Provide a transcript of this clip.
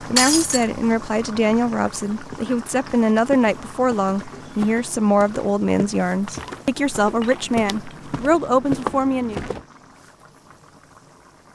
But now he said, in reply to Daniel Robson, that he would step in another night before long and hear some more of the old man's yarns. Make yourself a rich man. The world opens before me anew.